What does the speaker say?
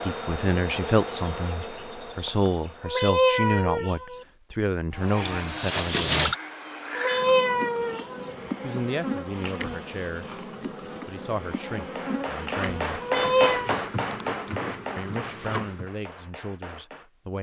Deep within her she felt something. Her soul, herself, she knew not what, thrill and turn over and settle again. He was in the act of leaning over her chair, but he saw her shrink and refrain. Very much brown under legs and shoulders, the white